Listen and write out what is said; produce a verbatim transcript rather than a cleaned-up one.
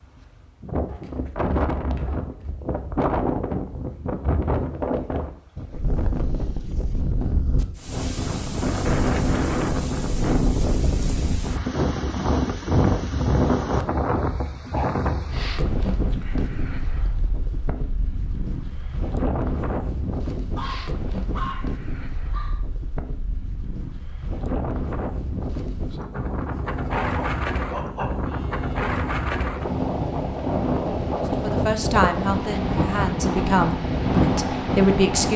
For the first time, how thin her hands had become, and it would be excused